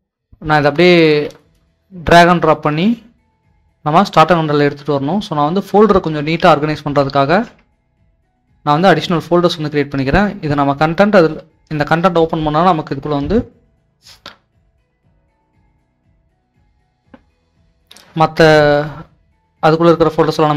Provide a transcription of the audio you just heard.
நான் இதை அப்படியே ட்ராக் அண்ட் ட்ராப் பண்ணி நம்ம ஸ்டார்ட் அண்ட் கண்ட்ரோலில் எடுத்துகிட்டு வரணும். ஸோ நான் வந்து ஃபோல்டரை கொஞ்சம் நீட்டாக ஆர்கனைஸ் பண்ணுறதுக்காக நான் வந்து அடிஷ்னல் ஃபோல்டர்ஸ் வந்து க்ரியேட் பண்ணிக்கிறேன். இது நம்ம கண்டென்ட் அதில் இந்த கண்டென்ட் ஓப்பன் பண்ணாலும் நமக்கு இதுக்குள்ளே வந்து மற்ற அதுக்குள்ளே இருக்கிற ஃபோல்டர்ஸ்லாம்